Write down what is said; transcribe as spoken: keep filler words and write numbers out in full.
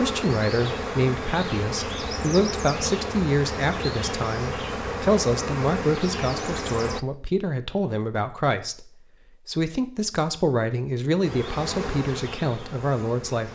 A Christian writer named Papias, who lived about sixty years after this time, tells us that Mark wrote his gospel story from what Peter had told him about Christ. So we think this gospel writing is really the Apostle Peter's account of our Lord's life